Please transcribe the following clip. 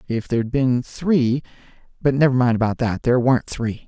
if there'd been 3, but never mind about that. There weren't 3.